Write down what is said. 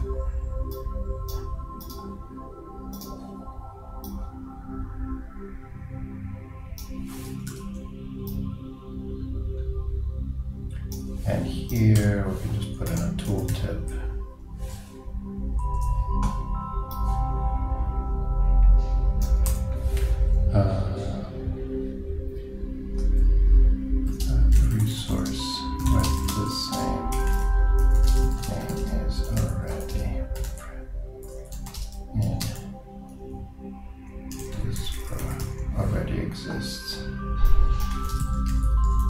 And here we can just put in a tooltip. Resource with the same thing is already in this already exists.